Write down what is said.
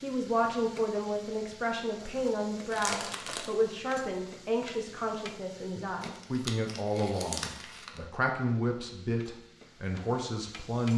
He was watching for them with an expression of pain on his brow, but with sharpened, anxious consciousness in his eyes. Sweeping it all along. The cracking whips bit, and horses plunged